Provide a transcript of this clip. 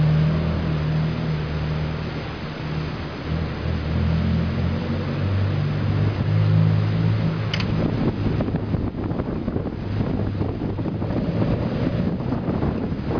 (no speech)